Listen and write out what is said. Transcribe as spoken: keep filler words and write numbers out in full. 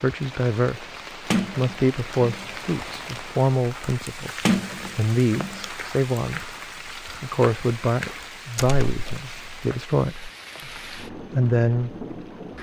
Virtues diverse must be before fruits with formal principles, and these, save one, of course would by, by reason be destroyed. And then